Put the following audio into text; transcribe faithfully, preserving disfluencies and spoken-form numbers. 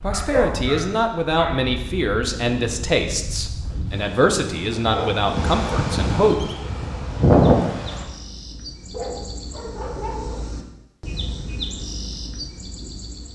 Prosperity is not without many fears and distastes, and adversity is not without comforts and hope.